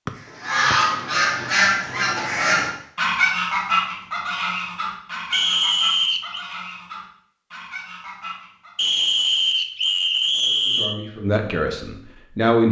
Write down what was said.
His army from that garrison. Now in